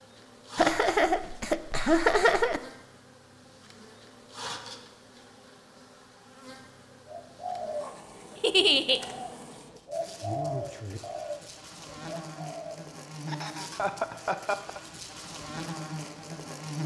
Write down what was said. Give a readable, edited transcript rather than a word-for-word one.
Lucu.